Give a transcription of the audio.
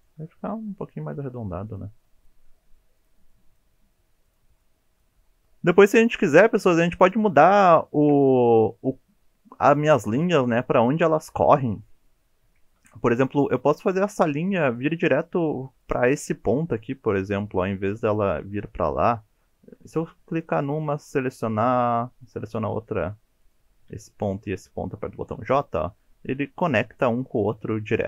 Vai ficar um pouquinho mais arredondado, né? Depois, se a gente quiser, pessoas, a gente pode mudar as minhas linhas, né, para onde elas correm. Por exemplo, eu posso fazer essa linha vir direto para esse ponto aqui, por exemplo, ao invés dela vir para lá. Se eu clicar numa, selecionar outra, esse ponto e esse ponto, aperto o botão J, ó, ele conecta um com o outro direto.